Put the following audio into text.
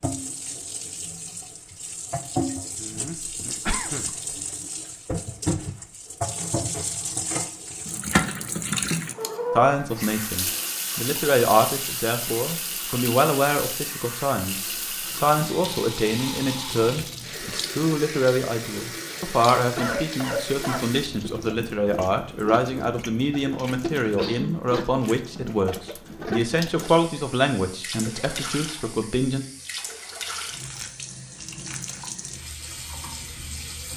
Science of mating. The literary artist is therefore fully well aware of physical science. Science also attaining in its turn its true literary ideal. So far I have been speaking of certain conditions of the literary art arising out of the medium or material in or upon which it works. The essential qualities of language and its aptitudes for contingent